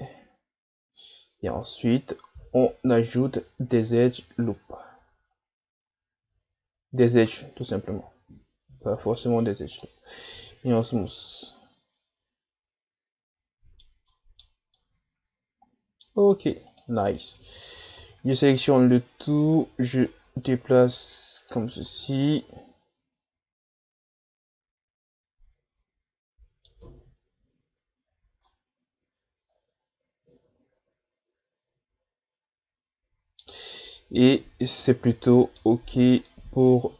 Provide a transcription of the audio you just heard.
Et ensuite, on ajoute des edge loops. Des edges, tout simplement. Pas forcément des edges. Et on smooth. Ok, nice. Je sélectionne le tout, je déplace comme ceci. Et c'est plutôt ok pour